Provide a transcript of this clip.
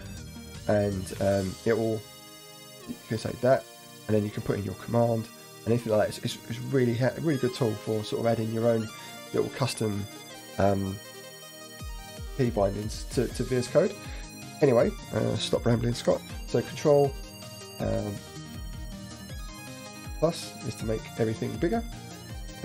and it will, you can say that, and then you can put in your command, anything like that. It's really a really good tool for sort of adding your own little custom key bindings to VS Code. Anyway, stop rambling, Scott. So Control plus is to make everything bigger.